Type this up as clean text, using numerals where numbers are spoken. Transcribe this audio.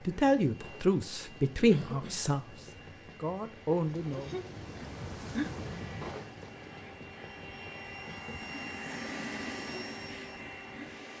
To tell you the truth between ourselves, God only knows.